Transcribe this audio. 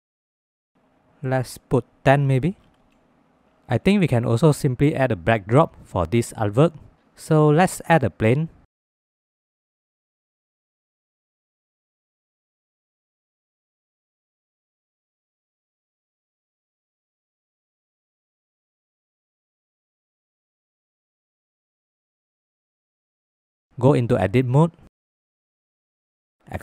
Let's put 10 maybe. I think we can also simply add a backdrop for this artwork. So let's add a plane. Go into edit mode.